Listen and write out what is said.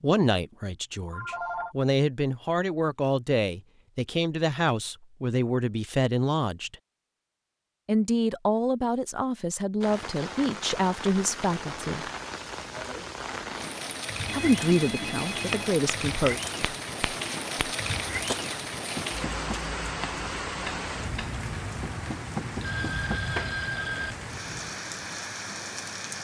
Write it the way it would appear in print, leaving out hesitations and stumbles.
One night, writes George, when they had been hard at work all day, they came to the house where they were to be fed and lodged. Indeed, all about its office had loved him, each after his faculty. Having greeted the Count with the greatest composure,